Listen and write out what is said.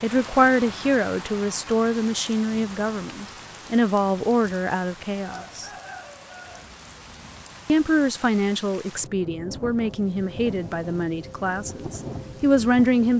It required a hero to restore the machinery of government and evolve order out of chaos. The emperor's financial expedients were making him hated by the moneyed classes. He was rendering him